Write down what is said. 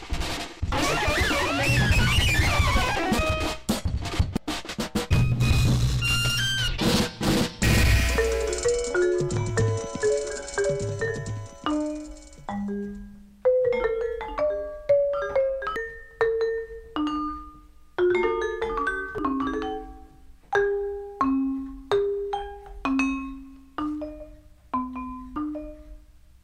(no speech)